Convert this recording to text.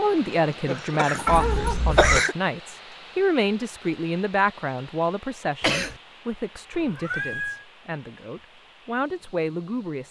following the etiquette of dramatic authors on first nights, he remained discreetly in the background while the procession, with extreme diffidence, and the goat, wound its way lugubriously